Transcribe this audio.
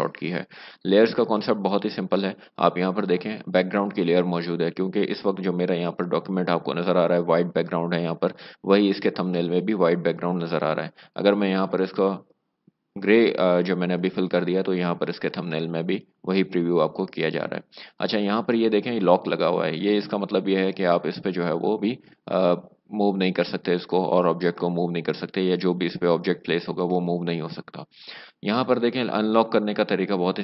Out की है। Layers का कॉन्सेप्ट बहुत ही सिंपल है। आप यहाँ पर देखें बैकग्राउंड की लेयर मौजूद है, क्योंकि इस वक्त जो मेरा यहाँ पर डॉक्यूमेंट आपको नजर आ रहा है वाइट बैकग्राउंड है यहाँ पर, वही इसके थंबनेल में भी वाइट बैकग्राउंड नजर आ रहा है। अगर मैं यहाँ पर इसको ग्रे जो मैंने अभी फिल कर दिया तो यहाँ पर इसके थंबनेल में भी वही प्रीव्यू आपको किया जा रहा है। अच्छा, यहाँ पर ये देखें लॉक लगा हुआ है, ये इसका मतलब ये है कि आप इस पे जो है वो भी मूव नहीं कर सकते इसको, और ऑब्जेक्ट को मूव नहीं कर सकते, या जो भी इस पे ऑब्जेक्ट प्लेस होगा वो मूव नहीं हो सकता। यहाँ पर देखें अनलॉक करने का तरीका बहुत